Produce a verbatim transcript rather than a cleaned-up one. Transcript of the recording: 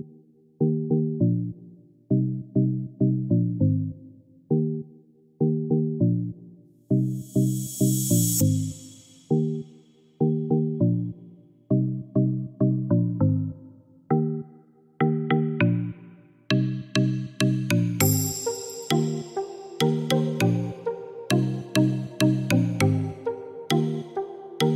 (no speech)